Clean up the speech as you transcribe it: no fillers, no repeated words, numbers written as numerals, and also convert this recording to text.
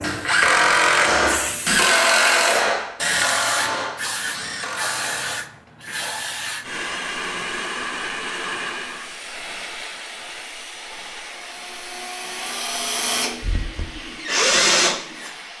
(no speech)